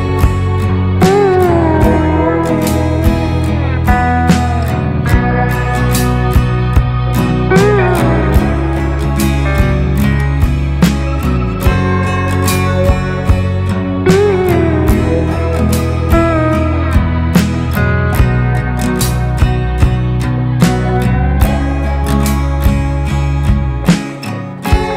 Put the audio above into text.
(no speech)